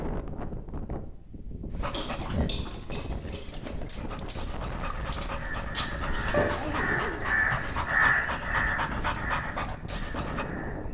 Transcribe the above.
(no speech)